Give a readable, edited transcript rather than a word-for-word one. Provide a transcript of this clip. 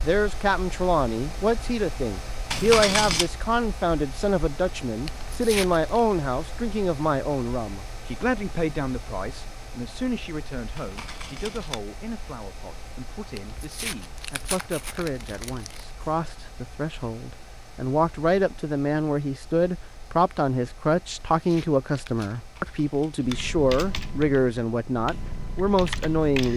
There's Captain Trelawney. What's he to think? Here I have this confounded son of a Dutchman sitting in my own house drinking of my own rum. She gladly paid down the price, and as soon as she returned home, she dug a hole in a flower pot and put in the seed. I plucked up courage at once, crossed the threshold, and walked right up to the man where he stood, propped on his crutch, talking to a customer. People, to be sure, riggers and whatnot, were most annoyingly